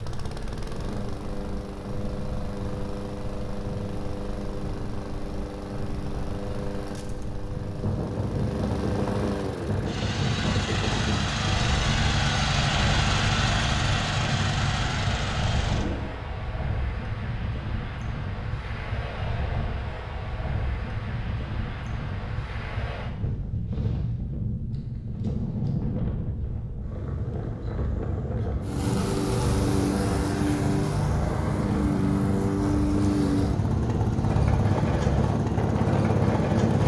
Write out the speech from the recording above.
(no speech)